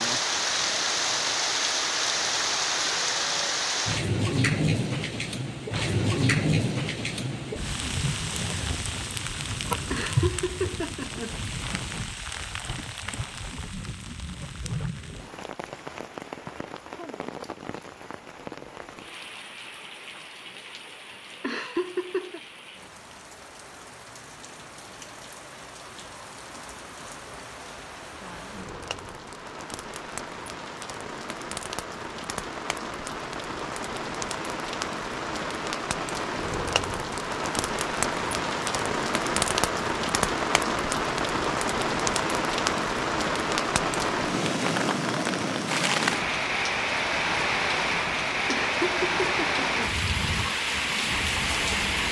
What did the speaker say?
(no speech)